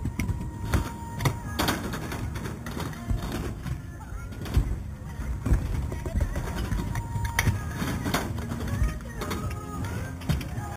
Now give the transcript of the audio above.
(no speech)